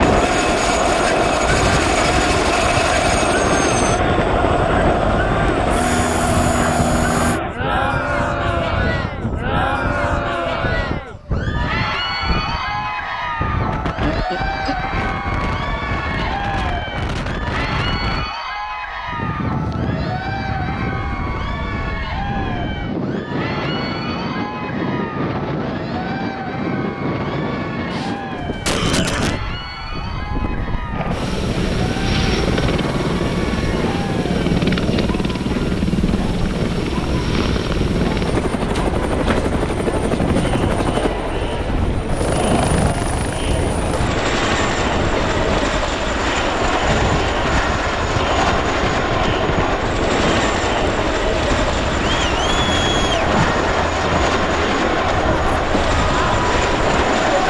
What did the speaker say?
(no speech)